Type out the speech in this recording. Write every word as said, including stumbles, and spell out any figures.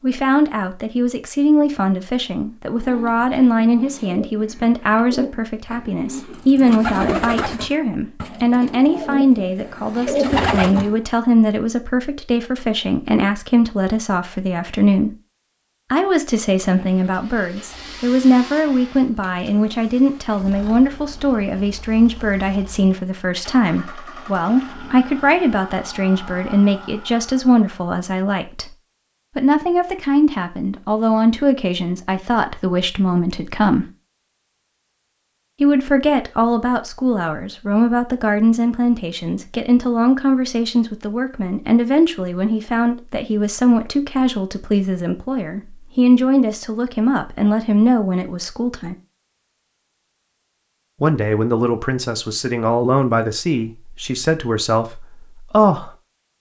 We found out that he was exceedingly fond of fishing, that with a rod and line in his hand he would spend hours of perfect happiness, even without a bite to cheer him. And on any fine day that called us to the plain we would tell him that it was a perfect day for fishing and ask him to let us off for the afternoon. I was to say something about birds. There was never a week went by in which I didn't tell them a wonderful story of a strange bird I had seen for the first time. Well, I could write about that strange bird and make it just as wonderful as I liked. But nothing of the kind happened, although on two occasions I thought the wished moment had come. He would forget all about school hours, roam about the gardens and plantations, get into long conversations with the workmen, and eventually, when he found that he was somewhat too casual to please his employer, he enjoined us to look him up and let him know when it was school time. One day, when the little princess was sitting all alone by the sea, she said to herself, "Oh,